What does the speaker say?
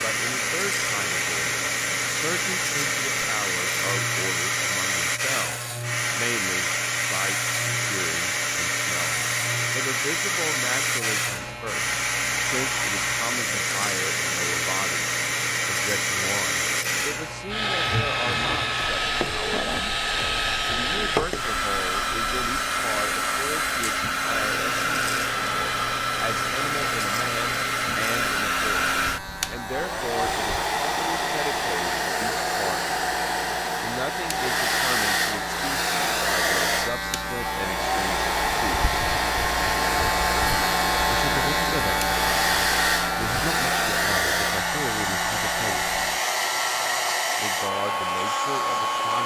but in the third kind of order, surgeons take the power of order among themselves, namely sight, hearing, and smell. For the visible naturally comes first, since it is common to higher and lower bodies. Objection 1. It would seem that there are not such powers. The universal whole is in each part according to its entire essence, as animal in a man and in a horse, and therefore it is properly predicated to each part. Nothing is determined to its species by their subsequent and extrinsic proofs. Regard the nature of the